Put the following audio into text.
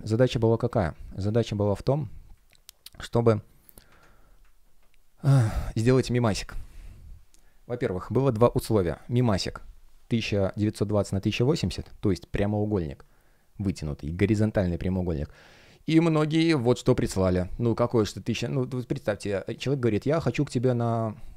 задача была какая? Задача была в том, чтобы сделать мемасик. Во-первых, было два условия. Мемасик 1920 на 1080, то есть прямоугольник, вытянутый, горизонтальный прямоугольник. И многие вот что прислали. Ну, какое что 1000... Ну, представьте, человек говорит, я хочу к тебе на